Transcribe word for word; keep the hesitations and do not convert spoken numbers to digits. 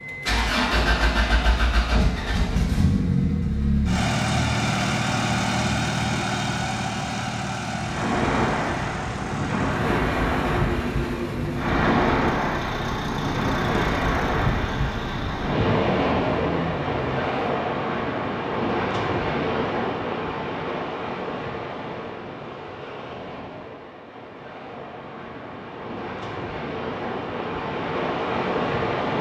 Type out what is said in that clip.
(no speech)